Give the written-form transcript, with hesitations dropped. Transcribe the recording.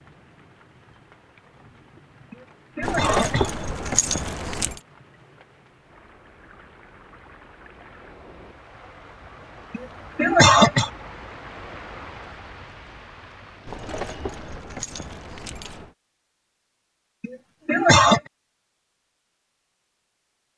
(no speech)